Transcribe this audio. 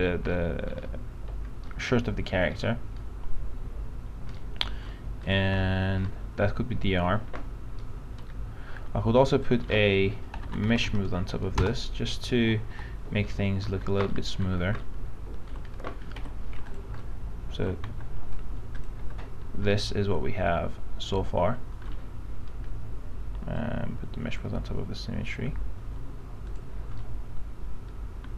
the shirt of the character, and that could be the arm. I could also put a mesh smooth on top of this just to make things look a little bit smoother. So this is what we have so far. Put the mesh smooth on top of the symmetry.